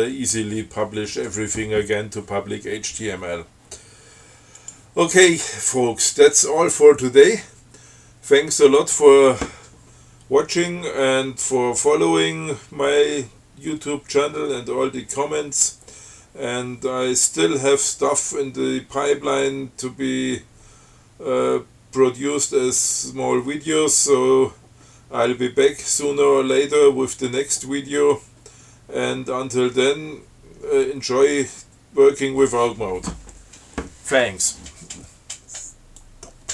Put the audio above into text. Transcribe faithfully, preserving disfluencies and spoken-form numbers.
easily publish everything again to public H T M L. Okay, folks, that's all for today. Thanks a lot for watching and for following my YouTube channel and all the comments. And I still have stuff in the pipeline to be uh, produced as small videos, so I'll be back sooner or later with the next video. And until then, uh, enjoy working without mode. Thanks.